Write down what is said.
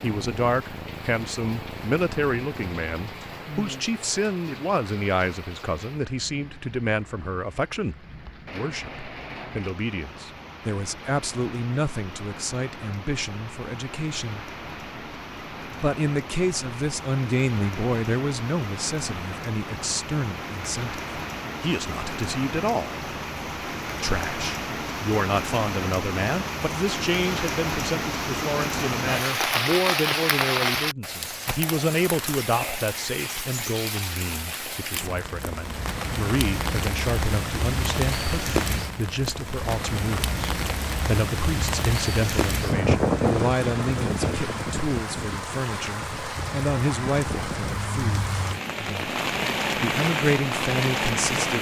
He was a dark, handsome, military-looking man, whose chief sin it was in the eyes of his cousin that he seemed to demand from her affection, worship, and obedience. There was absolutely nothing to excite ambition for education. But in the case of this ungainly boy, there was no necessity of any external incentive. He is not deceived at all. Trash. You are not fond of another man, but this change had been presented to Florence in a manner more than ordinarily burdensome. He was unable to adopt that safe and golden mean which his wife recommended. Marie had been sharp enough to understand perfectly the gist of her aunt's maneuvers, and of the priest's incidental information. He relied on Lincoln's kit of tools for the furniture, and on his rifle for the food. The emigrating family consisted